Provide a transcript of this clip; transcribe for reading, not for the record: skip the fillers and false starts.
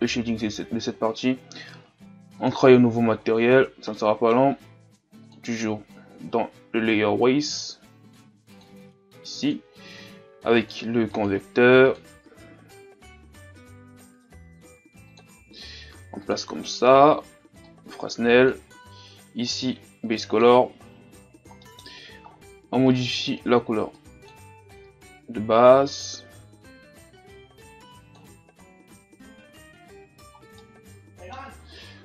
le shading de cette partie. On crée un nouveau matériel, ça ne sera pas long. Toujours dans le layer waste, ici, avec le convecteur. On place comme ça, Fresnel, ici base color. On modifie la couleur de base.